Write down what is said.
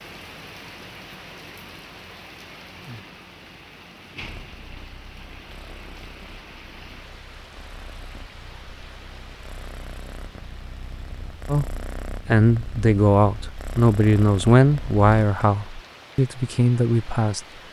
And they go out. Nobody knows when, why, or how. It became that we passed